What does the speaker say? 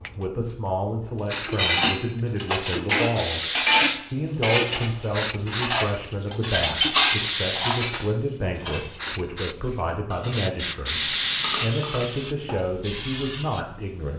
With a small and select crowd was admitted within the walls. He indulged himself in the refreshment of the bath, except for the splendid banquet which was provided by the magistrate, and affected to show that he was not ignorant